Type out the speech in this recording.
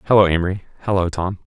Hello, Amory. Hello, Tom.